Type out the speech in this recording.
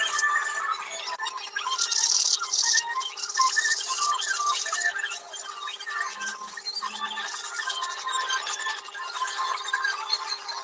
(no speech)